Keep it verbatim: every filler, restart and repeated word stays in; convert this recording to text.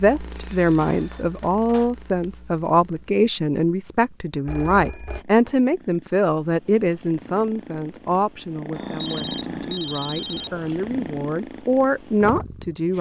divest their minds of all sense of obligation and respect to doing right, and to make them feel that it is in some sense optional with them whether to do right and earn the reward or not to do